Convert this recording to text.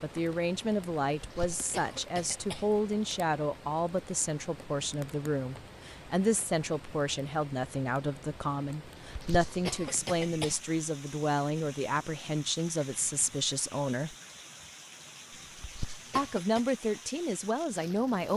but the arrangement of light was such as to hold in shadow all but the central portion of the room, and this central portion held nothing out of the common, nothing to explain the mysteries of the dwelling or the apprehensions of its suspicious owner. Back of number 13, as well as I know my own